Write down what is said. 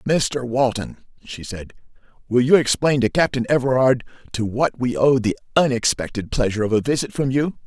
"Mr. Walton," she said, "will you explain to Captain Everard to what we owe the unexpected pleasure of a visit from you?"